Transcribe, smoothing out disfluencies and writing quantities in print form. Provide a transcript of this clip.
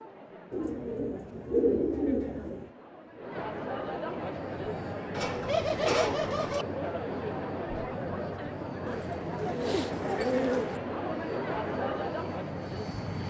(no speech)